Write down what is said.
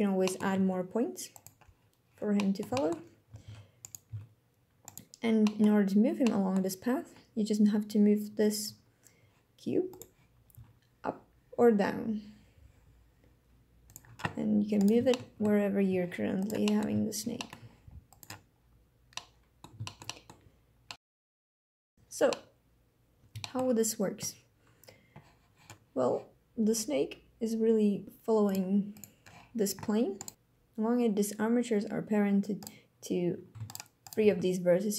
You can always add more points for him to follow. And in order to move him along this path, you just have to move this cube up or down. And you can move it wherever you're currently having the snake. So, how this works? Well, the snake is really following this plane. Along it, these armatures are parented to 3 of these vertices